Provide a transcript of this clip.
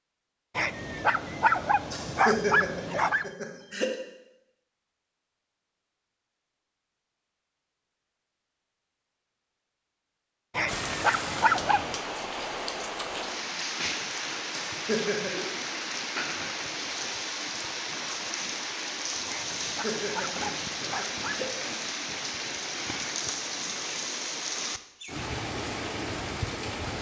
(no speech)